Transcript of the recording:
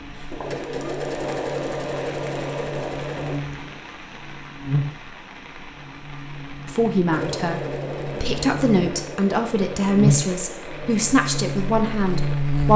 Before he married her, picked up the note and offered it to her mistress, who snatched it with one hand, while